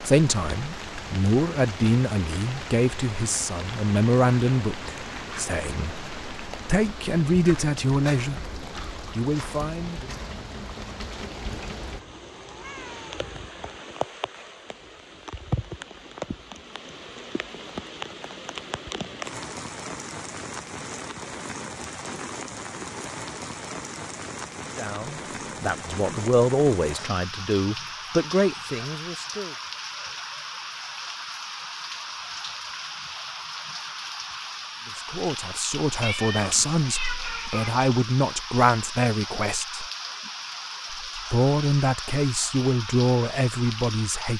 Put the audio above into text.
Same time, Nur ad-Din Ali gave to his son a memorandum book, saying, "Take and read it at your leisure. You will find..." That was what the world always tried to do, but great things were still... This court have sought her for their sons, but I would not grant their request. For in that case you will draw everybody's hate.